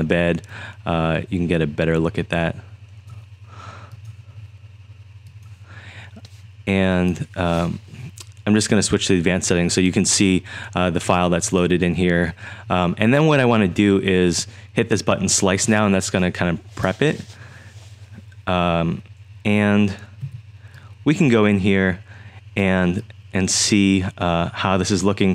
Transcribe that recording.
the bed, you can get a better look at that. And I'm just going to switch to the advanced settings so you can see the file that's loaded in here. And then what I want to do is hit this button slice now, and that's going to kind of prep it. And we can go in here and see how this is looking.